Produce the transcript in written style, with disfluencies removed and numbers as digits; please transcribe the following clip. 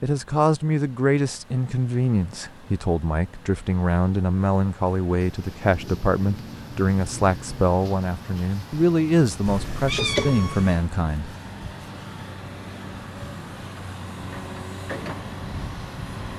"It has caused me the greatest inconvenience," he told Mike, drifting round in a melancholy way to the cash department during a slack spell one afternoon. "It really is the most precious thing for mankind."